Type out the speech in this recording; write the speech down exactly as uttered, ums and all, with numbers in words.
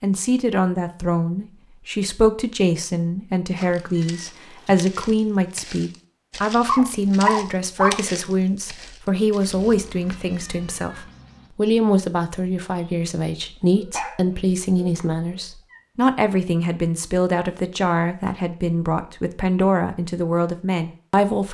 And seated on that throne, she spoke to Jason and to Heracles as a queen might speak. I've often seen Mother dress Fergus's wounds, for he was always doing things to himself. William was about thirty-five years of age, neat and pleasing in his manners. Not everything had been spilled out of the jar that had been brought with Pandora into the world of men. I've